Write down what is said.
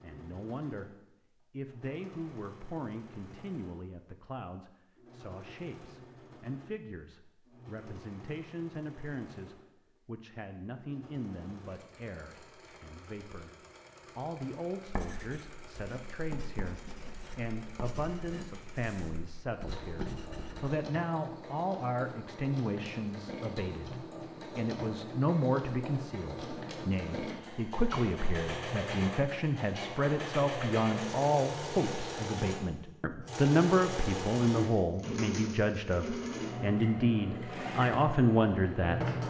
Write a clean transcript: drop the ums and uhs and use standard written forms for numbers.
And no wonder, if they who were poring continually at the clouds saw shapes and figures, representations and appearances which had nothing in them but air and vapor. All the old soldiers set up trades here, and abundance of families settled here, so that now all our extenuations abated, and it was no more to be concealed. Nay, it quickly appeared that the infection had spread itself beyond all hopes of abatement. The number of people in the whole may be judged of, and indeed, I often wondered that,